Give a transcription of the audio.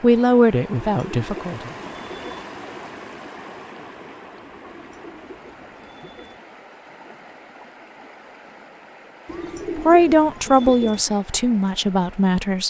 We lowered it without difficulty. Pray don't trouble yourself too much about matters